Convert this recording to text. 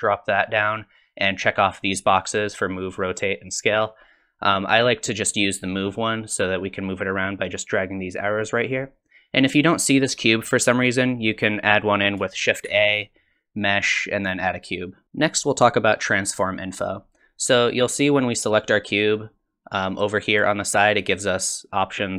drop that down and check off these boxes for move, rotate, and scale. I like to just use the move one so that we can move it around by just dragging these arrows right here. And if you don't see this cube for some reason, you can add one in with Shift-A, Mesh, and then add a cube. Next, we'll talk about transform info. So you'll see when we select our cube, over here on the side, it gives us options